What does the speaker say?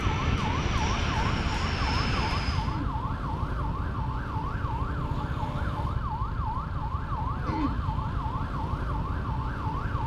(no speech)